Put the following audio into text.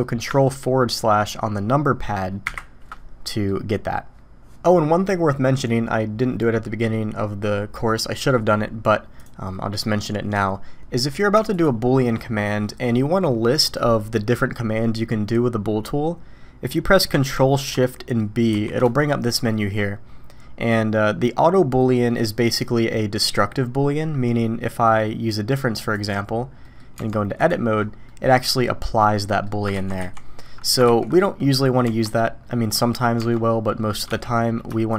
Control// on the number pad to get that. Oh, and one thing worth mentioning, I didn't do it at the beginning of the course, I should have done it, but I'll just mention it now, is if you're about to do a Boolean command and you want a list of the different commands you can do with the bool tool, if you press Control-Shift and B, it'll bring up this menu here. And the auto Boolean is basically a destructive Boolean, meaning if I use a difference, for example, and go into edit mode, it actually applies that Boolean there. So we don't usually want to use that. I mean, sometimes we will, but most of the time we want